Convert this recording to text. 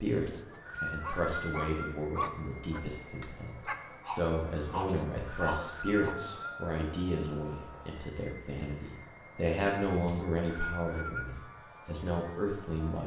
spirit and thrust away the world in the deepest intent. So, as owner, I thrust spirits or ideas away into their vanity. They have no longer any power over me, as no earthly might